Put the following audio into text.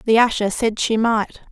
The usher said she might.